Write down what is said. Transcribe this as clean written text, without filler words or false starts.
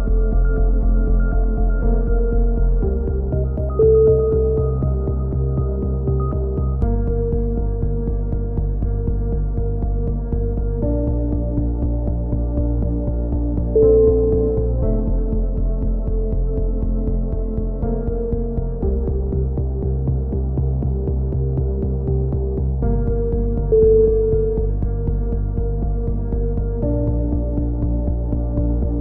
(no speech)